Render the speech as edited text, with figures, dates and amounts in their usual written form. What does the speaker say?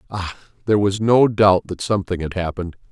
There was no doubt that something had happened.